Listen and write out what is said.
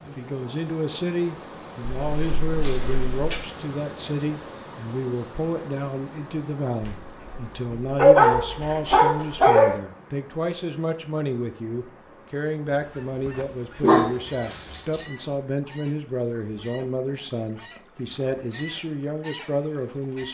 If he goes into a city, then all Israel will bring ropes to that city, and we will pull it down into the valley until not even a small stone is found there. Take twice as much money with you, carrying back the money that was put in your sack. He looked up and saw Benjamin his brother, his own mother's son. He said, "Is this your youngest brother of whom you